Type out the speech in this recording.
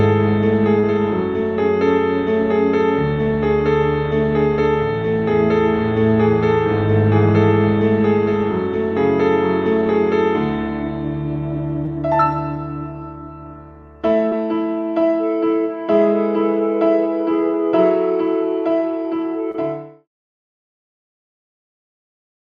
(no speech)